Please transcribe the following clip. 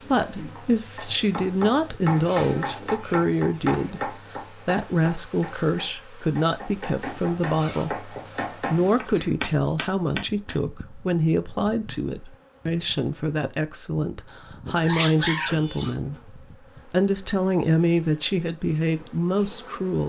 But if she did not indulge, the courier did. That rascal Kirsch could not be kept from the bottle, nor could he tell how much he took when he applied to it. For that excellent, high-minded gentleman. And if telling Emmy that she had behaved most cruel